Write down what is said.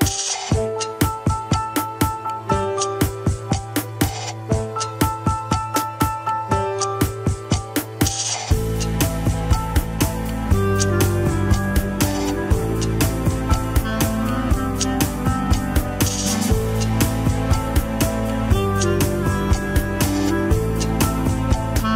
(no speech)